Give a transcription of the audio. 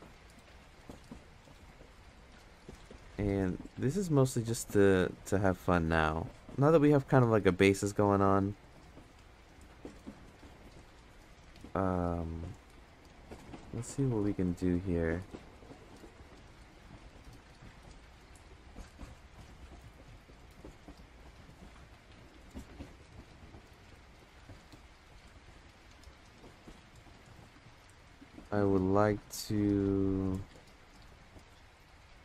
And this is mostly just to have fun now. Now that we have kind of like a basis going on. Let's see what we can do here. I would like to